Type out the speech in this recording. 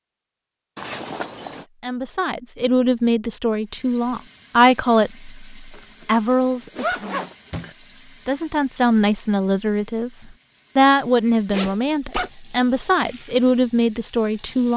And besides, it would have made the story too long. I call it Averil's Attack. Doesn't that sound nice and alliterative? That wouldn't have been romantic. And besides, it would have made the story too long.